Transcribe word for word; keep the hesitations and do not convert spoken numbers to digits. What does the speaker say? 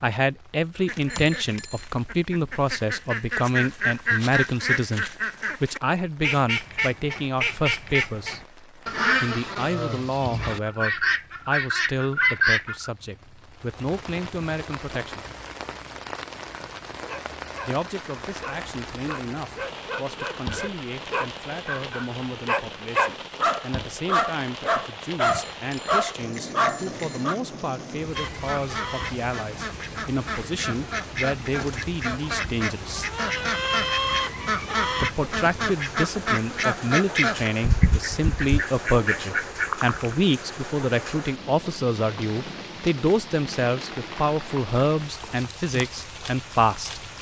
I had every intention of completing the process of becoming an American citizen, which I had begun by taking out first papers. In the eyes of the law, however, I was still a Turkish subject, with no claim to American protection. The object of this action, plainly enough, was to conciliate and flatter the Mohammedan population, and at the same time to put the Jews and Christians, who for the most part favored the cause of the Allies, in a position where they would be least dangerous. The protracted discipline of military training is simply a purgatory, and for weeks before the recruiting officers are due, they dose themselves with powerful herbs and physics and fast.